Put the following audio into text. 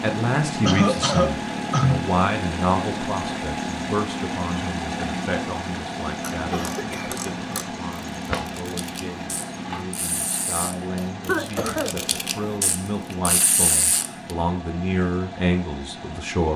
At last he reached the summit, and a wide and novel prospect burst upon him with an effect almost like that of the skyland received such a thrill of milk-white foam along the nearer angles of the shore.